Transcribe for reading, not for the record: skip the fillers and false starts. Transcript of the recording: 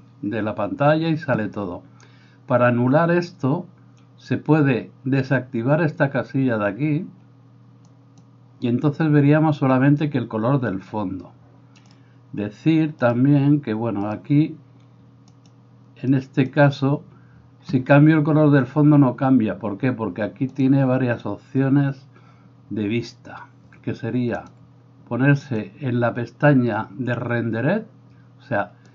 de la pantalla y sale todo. Para anular esto se puede desactivar esta casilla de aquí y entonces veríamos solamente que el color del fondo. Decir también que bueno, aquí en este caso si cambio el color del fondo no cambia. ¿Por qué? Porque aquí tiene varias opciones de vista, que sería ponerse en la pestaña de Rendered, o sea,